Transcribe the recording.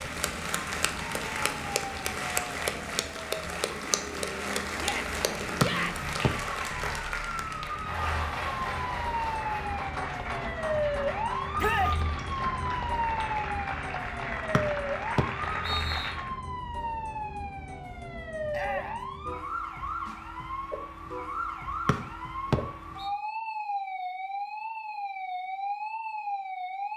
(no speech)